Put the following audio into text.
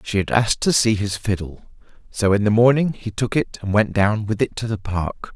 She had asked to see his fiddle, so in the morning he took it and went down with it to the park.